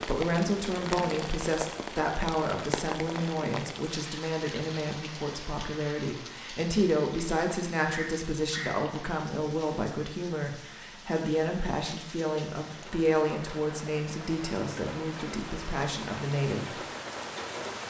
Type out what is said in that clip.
but lorenzo tornabuoni possessed that power of dissembling annoyance which is demanded in a man who courts popularity, and Tito, besides his natural disposition to overcome ill-will by good humour, had the unimpassioned feeling of the alien towards names and details that move the deepest passions of the native.